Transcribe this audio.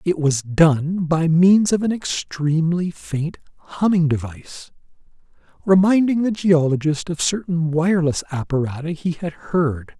It was done by means of an extremely faint humming device, reminding the geologist of certain wireless apparata he had heard